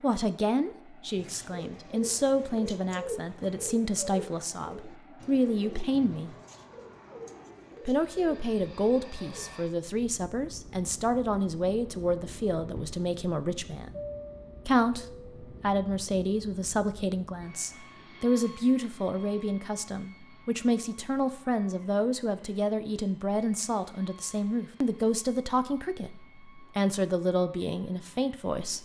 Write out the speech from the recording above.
"What, again?" she exclaimed, in so plaintive an accent that it seemed to stifle a sob. "Really, you pain me." Pinocchio paid a gold piece for the 3 suppers and started on his way toward the field that was to make him a rich man. "Count," added Mercedes with a supplicating glance, "there is a beautiful Arabian custom which makes eternal friends of those who have together eaten bread and salt under the same roof." "The ghost of the talking cricket," answered the little being in a faint voice,